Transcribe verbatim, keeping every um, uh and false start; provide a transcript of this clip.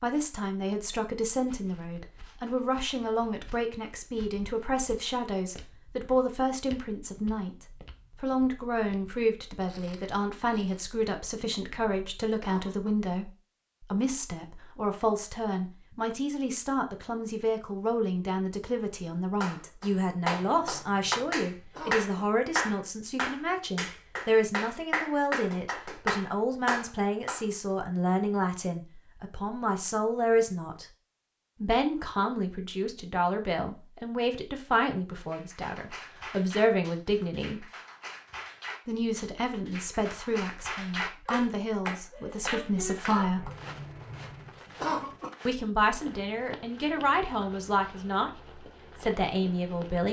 By this time they had struck a descent in the road, and were rushing along at breakneck speed into oppressive shadows that bore the first imprints of night. A prolonged groan proved to Beverly that Aunt Fanny had screwed up sufficient courage to look out of the window. A misstep or a false turn might easily start the clumsy vehicle rolling down the declivity on the right. "You had no loss, I assure you. It is the horridest nonsense you can imagine. There is nothing in the world in it but an old man's playing at see-saw and learning Latin. Upon my soul there is not." Ben calmly produced a dollar bill and waved it defiantly before his daughter, observing with dignity: "The news had evidently sped through Axphain and the hills with the swiftness of fire." "We can buy some dinner and get a ride home as like as not," said the amiable Billy.